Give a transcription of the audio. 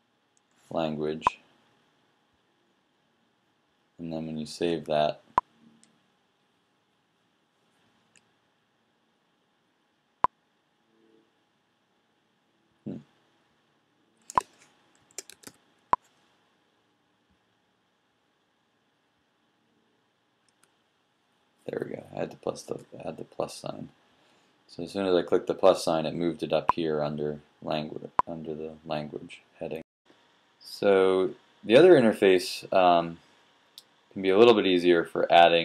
language, and then when you save that, there we go. I had to add the plus sign. So as soon as I clicked the plus sign, it moved it up here under the language heading. So the other interface can be a little bit easier for adding